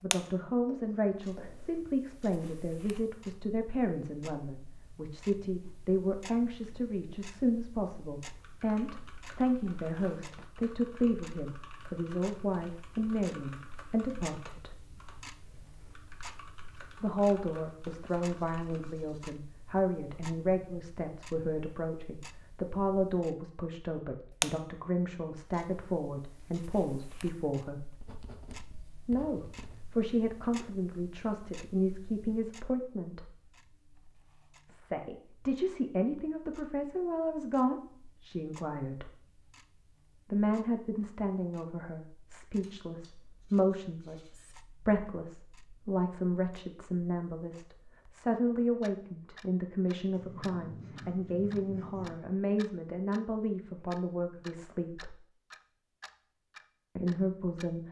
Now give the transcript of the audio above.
But Dr. Holmes and Rachel simply explained that their visit was to their parents in London, which city they were anxious to reach as soon as possible, and, thanking their host, they took leave of him, of his old wife and Marion, and departed. The hall door was thrown violently open. Hurried and irregular steps were heard approaching. The parlour door was pushed open, and Dr. Grimshaw staggered forward and paused before her. No, for she had confidently trusted in his keeping his appointment. "Say, did you see anything of the Professor while I was gone?" she inquired. The man had been standing over her, speechless, motionless, breathless, like some wretched somnambulist, suddenly awakened in the commission of a crime, and gazing in horror, amazement, and unbelief upon the work of his sleep. In her bosom